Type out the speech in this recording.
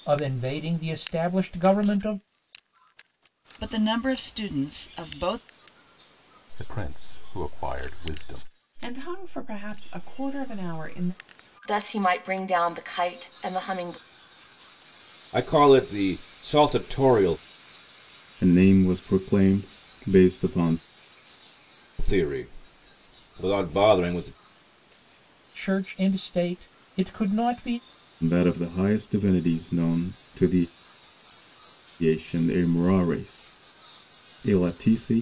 of invading the established government of... But the number of students of both... The prince, who acquired wisdom. And hung for perhaps a quarter of an hour in the... Thus he might bring down the kite and the humming... I call it the saltatorial. A name was proclaimed based upon... theory, without bothering with... Church and state, it could not be... that of the highest divinities known to the... Aeration Emera race. Elatisi